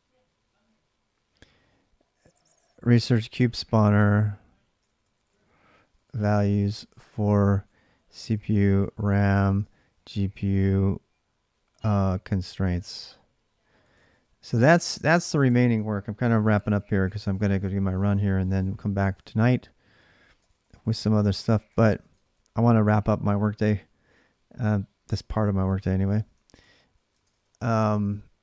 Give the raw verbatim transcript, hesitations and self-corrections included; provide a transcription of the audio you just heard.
Research cube spawner values for C P U, RAM, G P U uh, constraints. So that's that's the remaining work. I'm kind of wrapping up here because I'm going to go do my run here and then come back tonight with some other stuff. But I want to wrap up my workday, uh, this part of my workday anyway. Um,